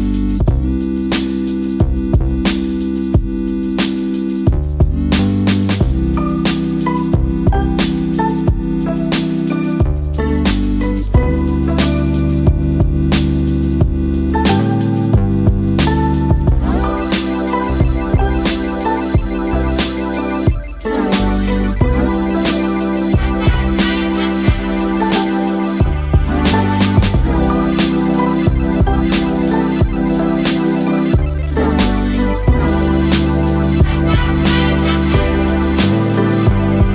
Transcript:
(no speech)